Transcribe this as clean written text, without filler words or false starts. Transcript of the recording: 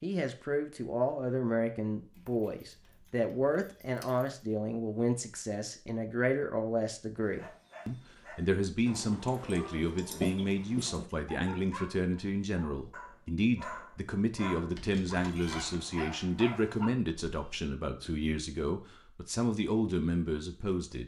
He has proved to all other American boys that worth and honest dealing will win success in a greater or less degree. And there has been some talk lately of its being made use of by the angling fraternity in general. Indeed, the committee of the Thames Anglers Association did recommend its adoption about 2 years ago, but some of the older members opposed it.